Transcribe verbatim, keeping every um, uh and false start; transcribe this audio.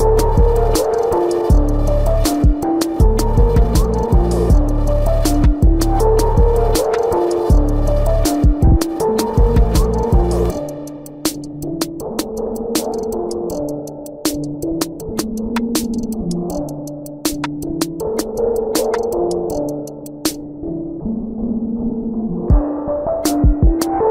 (no speech)